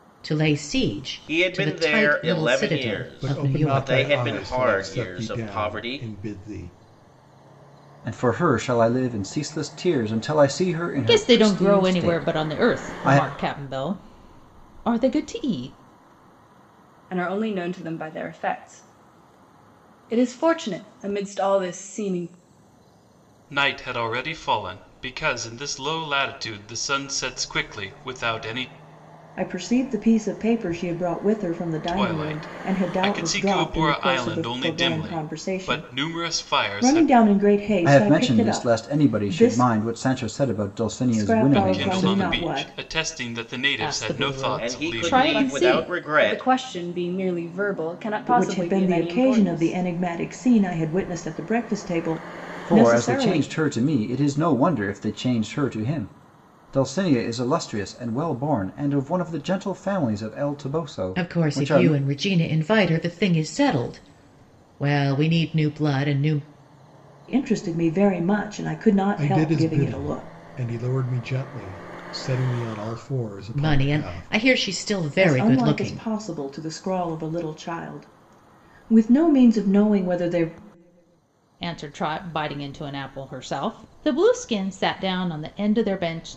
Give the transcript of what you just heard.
to lay siege he had to been the there 11 years, but they had been hard years of poverty. And for her shall I live in ceaseless tears until I see her in her guess they don't grow anywhere but on the earth, remarked Cap'n Bill. Are they good to eat? And are only known to them by their effects. It is fortunate, amidst all this seeming... Night had already fallen, because in this low latitude the sun sets quickly, without any... I perceived the piece of paper she had brought with her from the dining room, and had doubtless dropped in the course of the foregoing conversation. But numerous fires running down in great haste, I have mentioned this lest anybody should mind what Sancho said about Dulcinea's winning kindled on the beach, attesting that the natives had no thoughts of leaving. Try it without regret. The question, being merely verbal, cannot possibly be of any importance. Which had been the occasion of the enigmatic scene I had witnessed at the breakfast table. For as they changed her to me, it is no wonder if they changed her to him. Dulcinea is illustrious and well-born, and of one of the gentle families of El Toboso. Of course, if you and Regina invite her, the thing is settled. Well, we need new blood and new... It interested me very much, and I could not help giving it a look. And he lowered me gently, setting me on all fours upon Money, and I hear she's still very good-looking. As unlike as possible to the scrawl of a little child. With no means of knowing whether they're... answered Trot, biting into an apple herself. The Blueskins sat down on the end of their bench